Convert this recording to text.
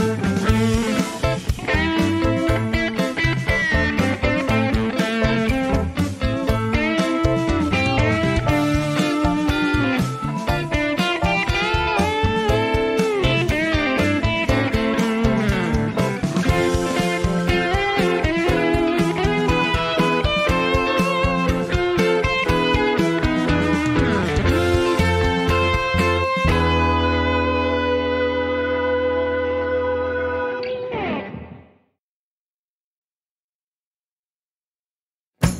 (no speech)